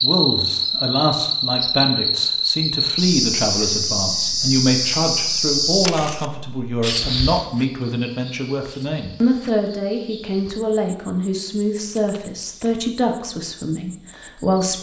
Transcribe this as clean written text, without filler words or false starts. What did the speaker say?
Wolves, alas, like bandits, seem to flee the traveller's advance, and you may trudge through all our comfortable Europe and not meet with an adventure worth the name. On the third day he came to a lake on whose smooth surface 30 ducks were swimming, while